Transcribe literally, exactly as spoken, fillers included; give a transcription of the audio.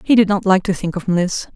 He did not like to think of Mliss.